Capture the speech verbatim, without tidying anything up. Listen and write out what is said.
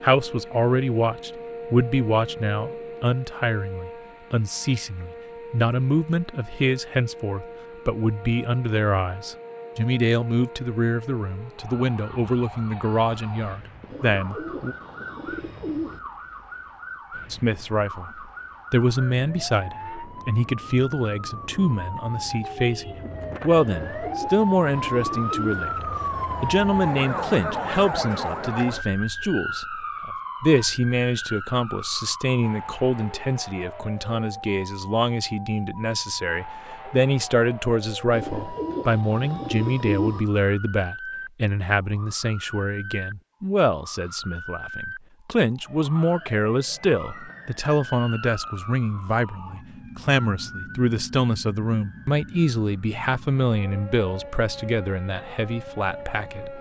House was already watched, would be watched now, untiringly, unceasingly. Not a movement of his henceforth but would be under their eyes. Jimmie Dale moved to the rear of the room, to the window overlooking the garage and yard. Then, Smith's rifle. There was a man beside him, and he could feel the legs of two men on the seat facing him. Well then, still more interesting to relate. A gentleman named Clint helps himself to these famous jewels. This he managed to accomplish, sustaining the cold intensity of Quintana's gaze as long as he deemed it necessary. Then he started towards his rifle. By morning, Jimmie Dale would be Larry the Bat, and inhabiting the sanctuary again. Well, said Smith, laughing, Clint was more careless still. The telephone on the desk was ringing vibrantly, clamorously through the stillness of the room. Might easily be half a million in bills pressed together in that heavy, flat packet.